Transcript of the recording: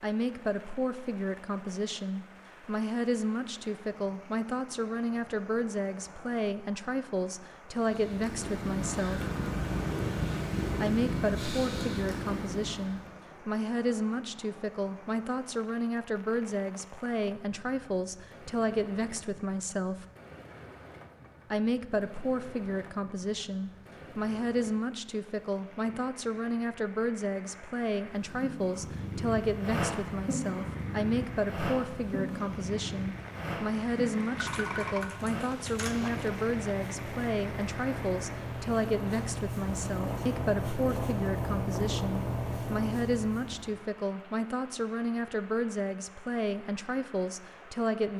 I make but a poor figure at composition. My head is much too fickle. My thoughts are running after birds' eggs, play, and trifles, till I get vexed with myself. I make but a poor figure at composition. My head is much too fickle. My thoughts are running after birds' eggs, play, and trifles, till I get vexed with myself. I make but a poor figure at composition. My head is much too fickle. My thoughts are running after birds' eggs, play, and trifles, till I get vexed with myself. I make but a poor figure at composition. My head is much too fickle. My thoughts are running after birds' eggs, play, and trifles, till I get vexed with myself. I make but a poor figure at composition. My head is much too fickle. My thoughts are running after birds' eggs, play, and trifles, till I get